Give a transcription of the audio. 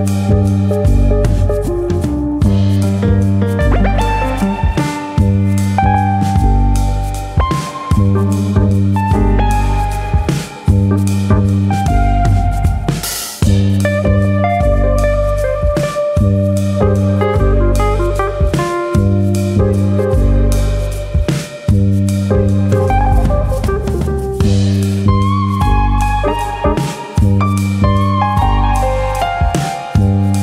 (no speech)